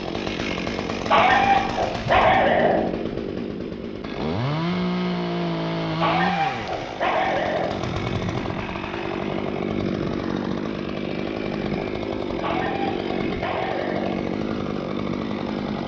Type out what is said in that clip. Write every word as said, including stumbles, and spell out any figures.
(no speech)